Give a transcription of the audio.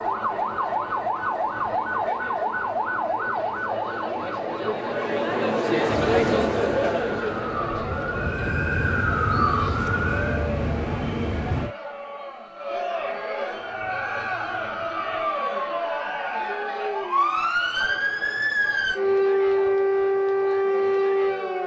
(no speech)